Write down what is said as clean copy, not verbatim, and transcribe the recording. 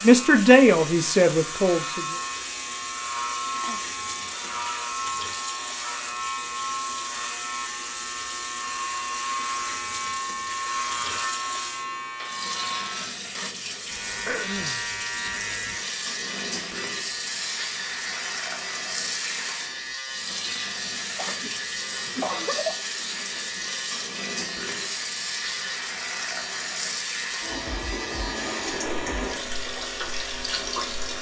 Mr. Dale, he said with cold cigarette.